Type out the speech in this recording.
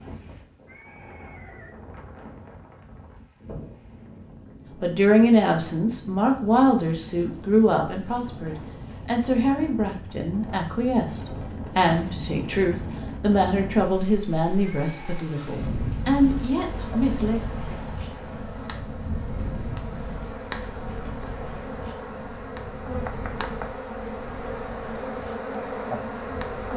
But during an absence Mark Wylder's suit grew up and prospered, and Sir Harry Bracton acquiesced; and, to say truth, the matter troubled his manly breast but little. And yet Miss Lake